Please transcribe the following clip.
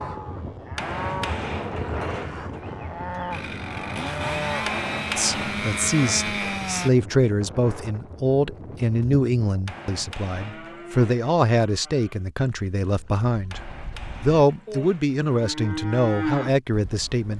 that seized slave traders both in Old and in New England they supplied, for they all had a stake in the country they left behind. Though it would be interesting to know how accurate this statement